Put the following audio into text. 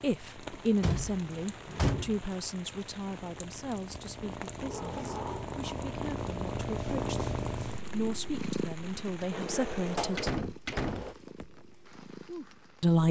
If, in an assembly, two persons retire by themselves to speak of business, we should be careful not to approach them, nor speak to them until they have separated.